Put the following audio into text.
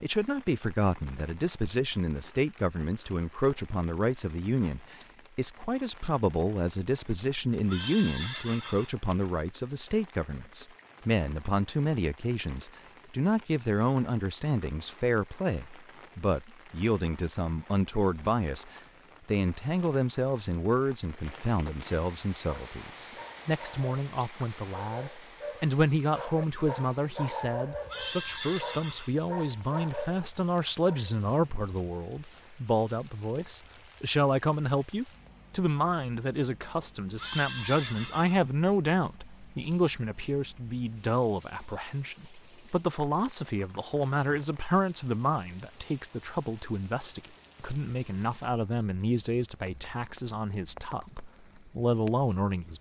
It should not be forgotten that a disposition in the state governments to encroach upon the rights of the Union is quite as probable as a disposition in the Union to encroach upon the rights of the state governments. Men, upon too many occasions, do not give their own understandings fair play, but, yielding to some untoward bias, they entangle themselves in words and confound themselves in subtleties. Next morning off went the lad, and when he got home to his mother, he said, "Such fir stumps we always bind fast on our sledges in our part of the world," bawled out the voice. "Shall I come and help you?" To the mind that is accustomed to snap judgments, I have no doubt the Englishman appears to be dull of apprehension. But the philosophy of the whole matter is apparent to the mind that takes the trouble to investigate. Couldn't make enough out of them in these days to pay taxes on his tub, let alone earning his